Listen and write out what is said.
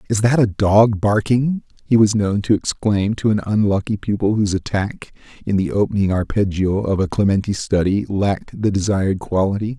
"Is that a dog barking?" he was known to exclaim to an unlucky pupil whose attack in the opening arpeggio of a Clementi study lacked the desired quality.